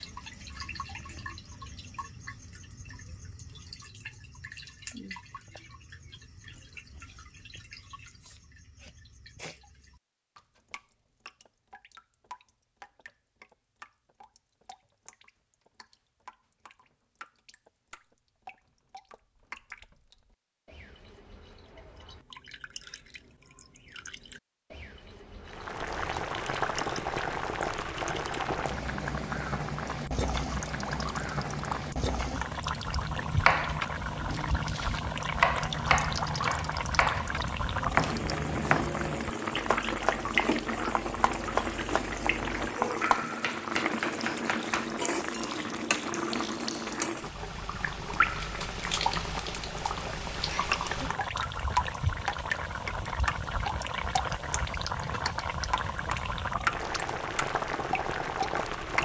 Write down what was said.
(no speech)